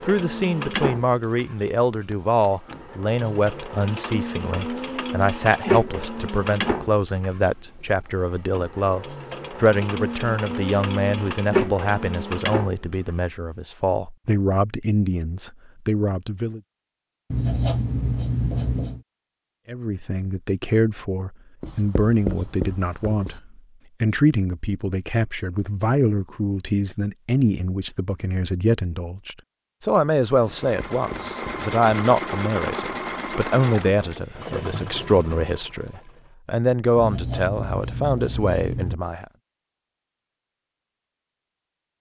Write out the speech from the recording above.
Through the scene between Marguerite and the elder Duval, Lena wept unceasingly, and I sat helpless to prevent the closing of that chapter of idyllic love, dreading the return of the young man whose ineffable happiness was only to be the measure of his fall. They robbed Indians. They robbed villages. Everything that they cared for, and burning what they did not want, and treating the people they captured with viler cruelties than any in which the buccaneers had yet indulged. So I may as well say at once that I am not the narrator, but only the editor of this extraordinary history, and then go on to tell how it found its way into my hand.